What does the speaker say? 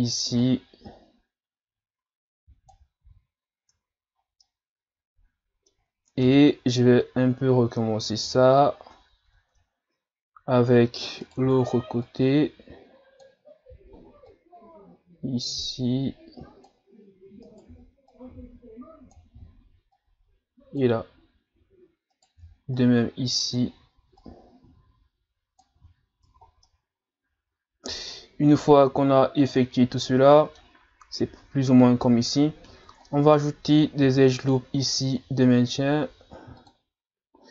ici et je vais un peu recommencer ça avec l'autre côté ici et là, de même ici. Une fois qu'on a effectué tout cela, c'est plus ou moins comme ici, on va ajouter des edge loops ici de maintien.